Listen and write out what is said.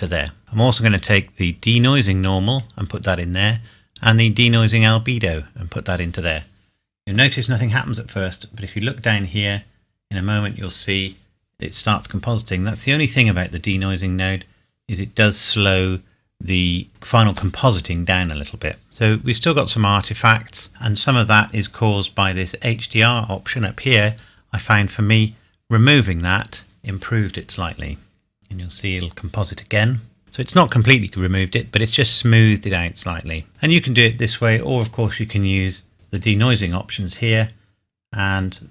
to there. I'm also going to take the denoising normal and put that in there, and the denoising albedo and put that into there. You'll notice nothing happens at first, but if you look down here in a moment, you'll see it starts compositing. That's the only thing about the denoising node, is it does slow the final compositing down a little bit. So we've still got some artifacts, and some of that is caused by this HDR option up here. I found for me removing that improved it slightly, and you'll see it'll composite again. So it's not completely removed it, but it's just smoothed it out slightly. And you can do it this way, or of course you can use the denoising options here, and